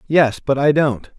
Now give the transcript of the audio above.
Yes, but I don't.